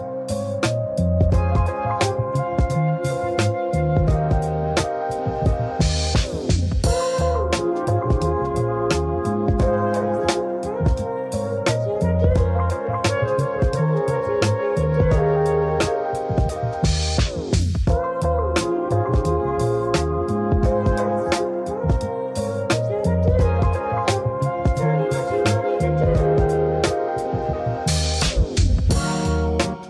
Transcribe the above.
(no speech)